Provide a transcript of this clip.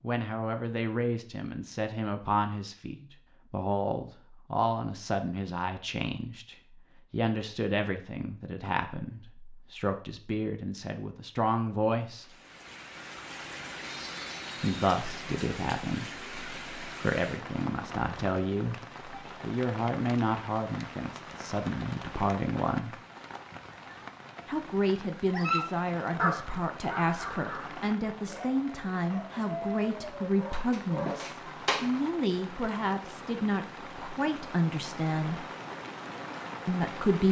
When, however, they raised him and set him upon his feet, behold, all on a sudden his eye changed; he understood everything that had happened, stroked his beard, and said with a strong voice: "Thus did it happen. For everything must I tell you, that your heart may not harden against the suddenly departing one." How great had been the desire on his part to ask her, and at the same time how great the repugnance! Milly, perhaps, did not quite understand. That could be